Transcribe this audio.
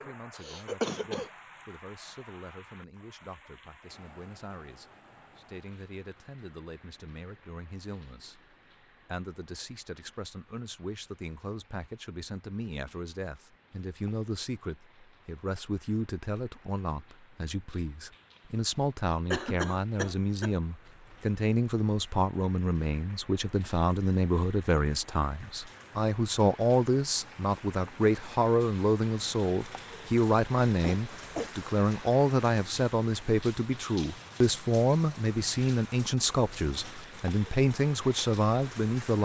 3 months ago, I got this book with a very civil letter from an English doctor practicing at Buenos Aires, stating that he had attended the late Mr. Merrick during his illness, and that the deceased had expressed an earnest wish that the enclosed packet should be sent to me after his death. And if you know the secret, it rests with you to tell it or not, as you please. In a small town near Kerman there is a museum, containing for the most part Roman remains, which have been found in the neighborhood at various times. I, who saw all this, not without great horror and loathing of soul, here write my name, declaring all that I have said on this paper to be true. This form may be seen in ancient sculptures, and in paintings which survived beneath the